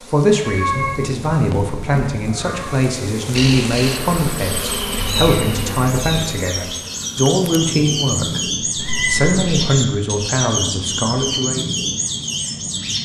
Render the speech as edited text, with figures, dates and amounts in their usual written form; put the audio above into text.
For this reason, it is valuable for planting in such places as newly made pond beds, helping to tie the bank together. It's all routine work. So many hundreds or thousands of scarlet geraniums.